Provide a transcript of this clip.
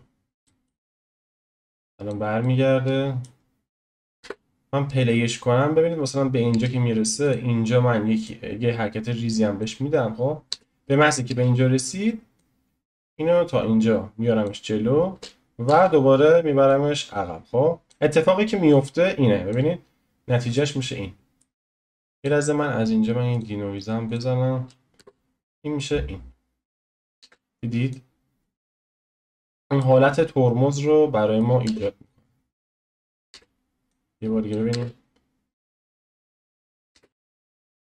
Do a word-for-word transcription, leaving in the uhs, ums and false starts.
الان برمیگرده. من پلیش کنم ببینید مثلا به اینجا که میرسه، اینجا من یکی یه حرکت ریزی هم بهش میدم. خب به محضی که به اینجا رسید اینو تا اینجا میارمش جلو و دوباره میبرمش عقب. خب اتفاقی که میفته اینه، ببینید نتیجهش میشه این. یه لحظه من از اینجا من این دینویزم بزنم، این میشه این. دیدید این حالت ترمز رو برای ما ایجاد میکنه. یه بار دیگه ببینید